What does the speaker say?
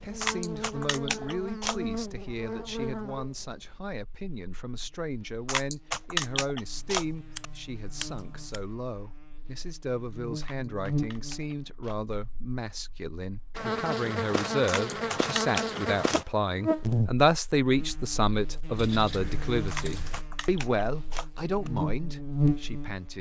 Tess seemed for the moment really pleased to hear that she had won such high opinion from a stranger when, in her own esteem, she had sunk so low. Mrs. d'Urberville's handwriting seemed rather masculine. Recovering her reserve, she sat without replying, and thus they reached the summit of another declivity. "Very well, I don't mind," she panted.